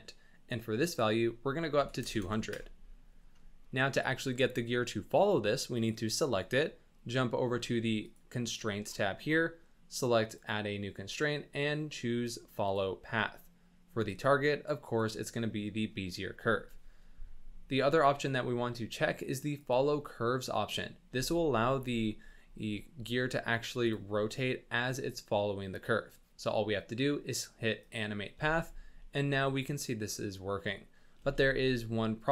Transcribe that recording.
And for this value, we're going to go up to 200. Now to actually get the gear to follow this, we need to select it, jump over to the Constraints tab here, select Add a New Constraint, and choose Follow Path. For the target, of course, it's going to be the Bezier curve. The other option that we want to check is the Follow Curves option. This will allow the gear to actually rotate as it's following the curve. So all we have to do is hit Animate Path, and now we can see this is working. But there is one problem.